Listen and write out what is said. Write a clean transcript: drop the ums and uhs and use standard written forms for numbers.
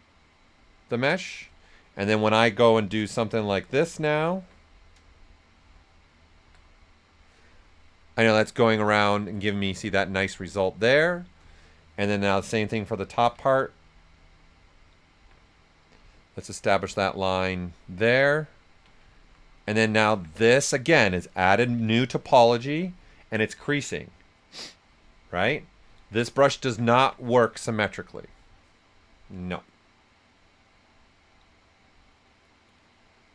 the mesh. And then when I go and do something like this now, I know that's going around and giving me, see that nice result there. And then now the same thing for the top part. Let's establish that line there. And then now this, again, is added new topology, and it's creasing, right? This brush does not work symmetrically. No.